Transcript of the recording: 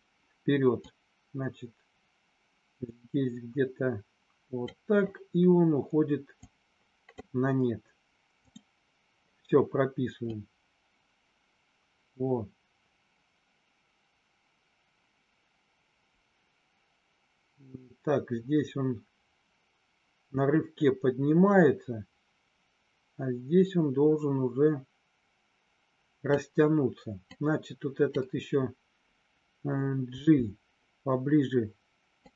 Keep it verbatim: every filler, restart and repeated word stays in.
вперед. Значит, здесь где-то вот так, и он уходит на нет. Все, прописываем. Вот. Так, здесь он на рывке поднимается, а здесь он должен уже растянуться. Значит, вот этот еще G поближе